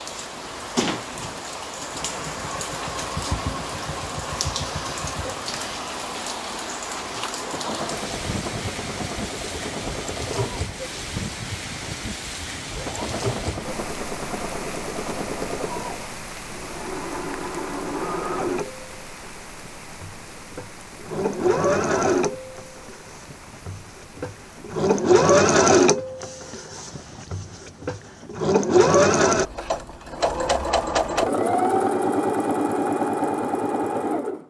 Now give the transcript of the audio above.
(no speech)